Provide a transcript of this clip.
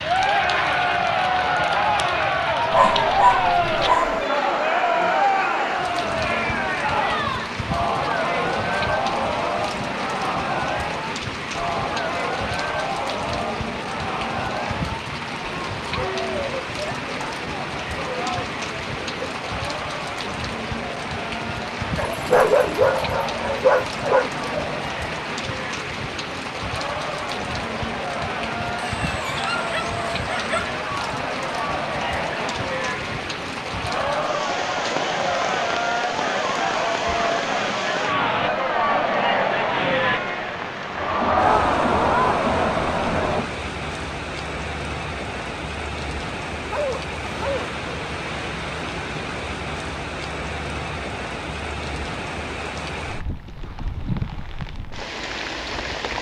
(no speech)